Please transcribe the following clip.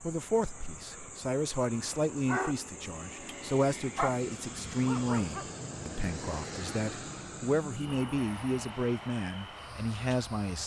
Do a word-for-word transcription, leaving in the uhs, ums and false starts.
For the fourth piece, Cyrus Harding slightly increased the charge so as to try its extreme range. Pencroft is that, whoever he may be, he is a brave man, and he has my esteem.